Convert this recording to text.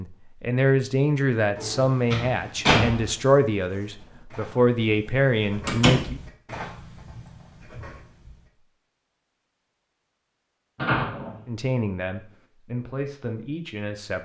and there is danger that some may hatch and destroy the others before the Aparian can make you. Containing them and place them each in a separate